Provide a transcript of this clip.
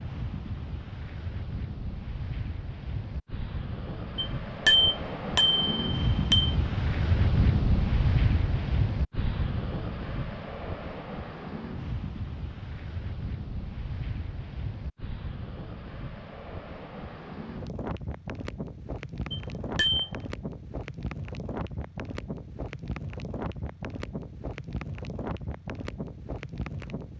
(no speech)